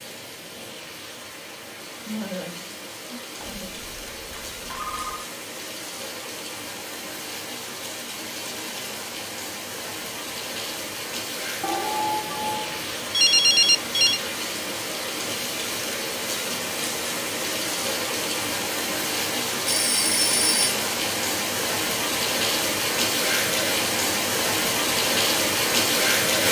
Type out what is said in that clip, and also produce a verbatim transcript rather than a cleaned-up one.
(no speech)